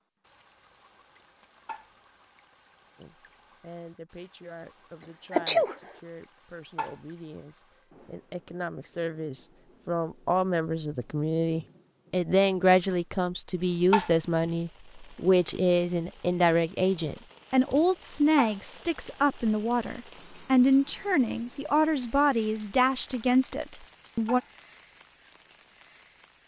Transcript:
And the patriarch of the tribe Achoo! secured personal obedience and economic service from all members of the community. It then gradually comes to be used as money, which is an indirect agent. An old snag sticks up in the water, and in turning, the otter's body is dashed against it.